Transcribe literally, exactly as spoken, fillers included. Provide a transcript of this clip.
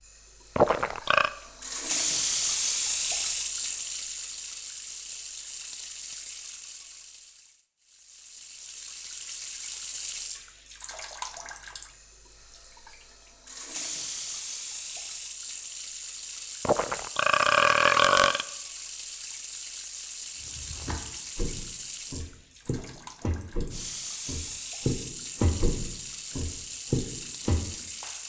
(no speech)